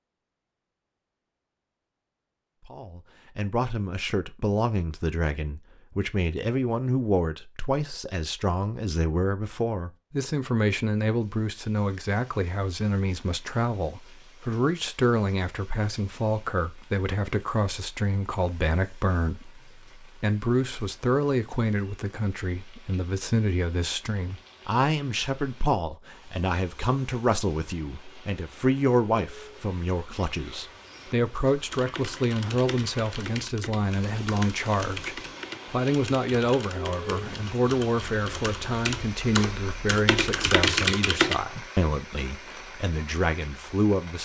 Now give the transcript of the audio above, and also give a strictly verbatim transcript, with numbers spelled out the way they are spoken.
Paul, and brought him a shirt belonging to the dragon, which made everyone who wore it twice as strong as they were before. This information enabled Bruce to know exactly how his enemies must travel. For to reach Stirling after passing Falkirk, they would have to cross a stream called Bannock Burn, and Bruce was thoroughly acquainted with the country in the vicinity of this stream. I am Shepherd Paul, and I have come to wrestle with you, and to free your wife from your clutches. They approached recklessly and hurled themselves against his line in a headlong charge. Fighting was not yet over, however, and border warfare for a time continued with varying success on either side. Violently, and the dragon flew up the